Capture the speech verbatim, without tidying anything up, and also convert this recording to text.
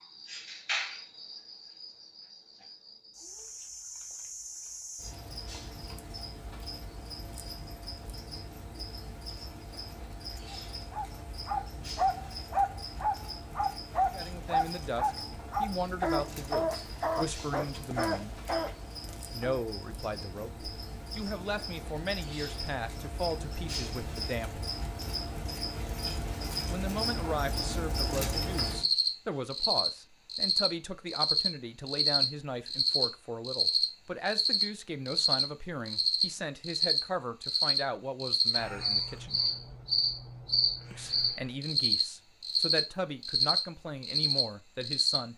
Chatting with them in the dusk, he wandered about the woods, whispering to the moon. "No," replied the rope. "You have left me for many years past to fall to pieces with the damp." When the moment arrived to serve the roast goose, there was a pause, and Tubby took the opportunity to lay down his knife and fork for a little. But as the goose gave no sign of appearing, he sent his head carver to find out what was the matter in the kitchen. And even geese, so that Tubby could not complain any more that his son